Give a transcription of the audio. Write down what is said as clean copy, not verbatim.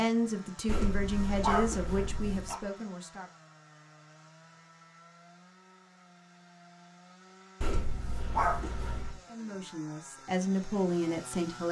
ends of the two converging hedges of which we have spoken were stopped. And motionless as Napoleon at St. Helena.